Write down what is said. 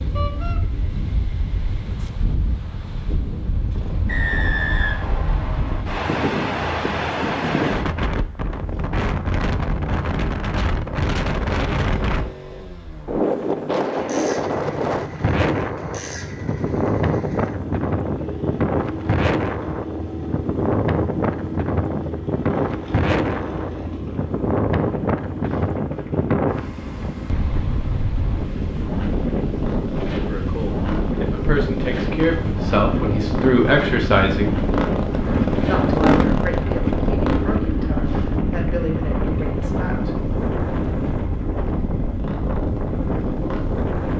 If a person takes care of himself when he's through exercising. Not till after a great deal of heaving and working, Tara, had Billy been able to bring this about.